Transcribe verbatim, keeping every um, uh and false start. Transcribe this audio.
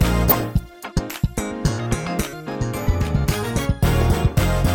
(no speech)